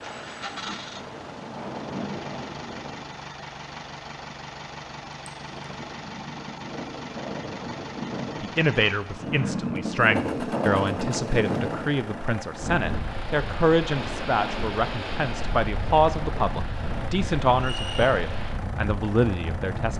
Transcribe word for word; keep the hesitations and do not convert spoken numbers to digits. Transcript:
The innovator was instantly strangled. Nero anticipated the decree of the Prince or Senate. Their courage and dispatch were recompensed by the applause of the public, decent honors of burial, and the validity of their testimony.